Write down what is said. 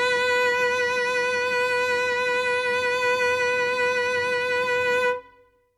(no speech)